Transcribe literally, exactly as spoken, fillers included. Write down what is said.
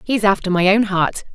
He's after my own heart.